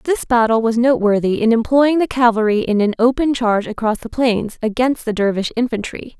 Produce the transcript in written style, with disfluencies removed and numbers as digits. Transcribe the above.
This battle was noteworthy in employing the cavalry in an open charge across the plains against the dervish infantry.